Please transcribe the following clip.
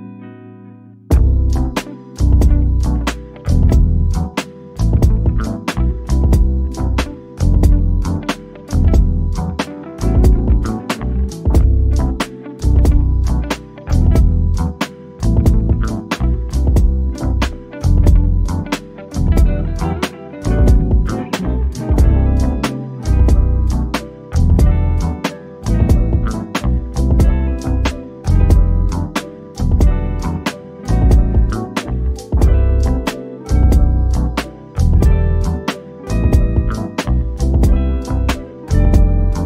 (no speech)